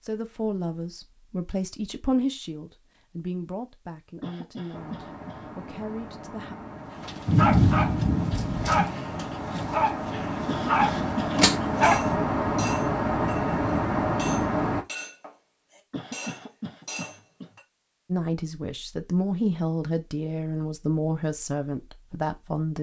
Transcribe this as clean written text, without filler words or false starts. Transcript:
So the 4 lovers were placed each upon his shield, and being brought back in honour to Niord, were carried to the denied his wish, that the more he held her dear, and was the more her servant, for that fond